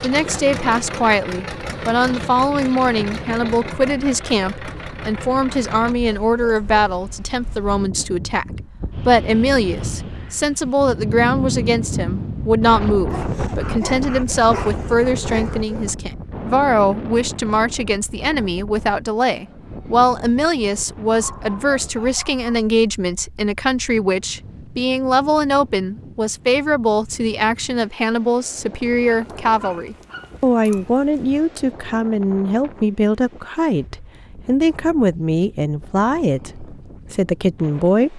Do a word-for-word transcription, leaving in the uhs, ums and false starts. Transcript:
The next day passed quietly, but on the following morning Hannibal quitted his camp and formed his army in order of battle to tempt the Romans to attack. But Aemilius, sensible that the ground was against him, would not move, but contented himself with further strengthening his camp. Varro wished to march against the enemy without delay, while Aemilius was adverse to risking an engagement in a country which, being level and open, was favorable to the action of Hannibal's superior cavalry. Oh, I wanted you to come and help me build a kite, and then come with me and fly it, said the kitten boy.